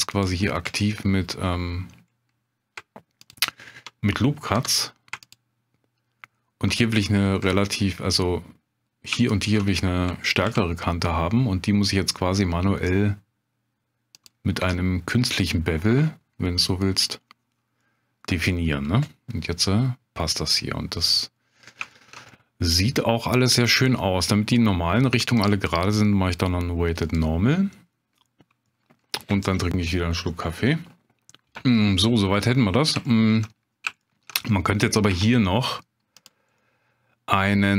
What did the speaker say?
quasi hier aktiv mit Loop Cuts. Und hier will ich eine relativ, also hier und hier will ich eine stärkere Kante haben und die muss ich jetzt quasi manuell mit einem künstlichen Bevel, wenn du es so willst, definieren. Ne? Und jetzt passt das hier und das sieht auch alles sehr schön aus. Damit die normalen Richtungen alle gerade sind, mache ich dann noch ein Weighted Normal und dann trinke ich wieder einen Schluck Kaffee. So, soweit hätten wir das. Man könnte jetzt aber hier noch einen